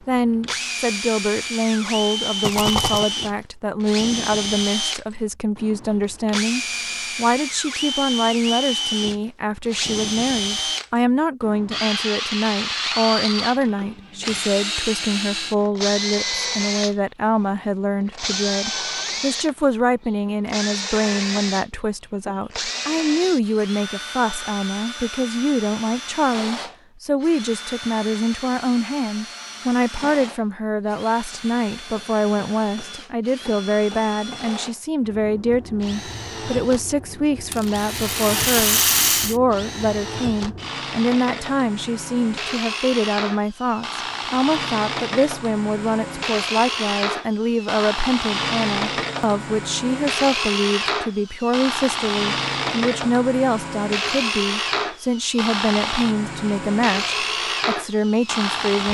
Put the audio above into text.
"Then," said Gilbert, laying hold of the one solid fact that loomed out of the mist of his confused understanding, "why did she keep on writing letters to me after she was married?" "I am not going to answer it tonight, or any other night," she said, twisting her full red lips in a way that Alma had learned to dread. Mischief was ripening in Anna's brain when that twist was out. "I knew you would make a fuss, Alma, because you don't like Charlie, so we just took matters into our own hands. When I parted from her that last night before I went west, I did feel very bad, and she seemed very dear to me. But it was 6 weeks from that before your letter came, and in that time she seemed to have faded out of my thoughts." Alma thought that this whim would run its course likewise and leave a repentant Anna, of which she herself believed to be purely sisterly, and which nobody else doubted could be, since she had been at pains to make a match, Exeter matron's phrasing.